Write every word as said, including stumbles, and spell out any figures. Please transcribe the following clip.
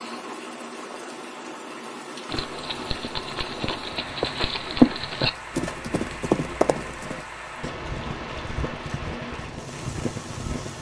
(no speech)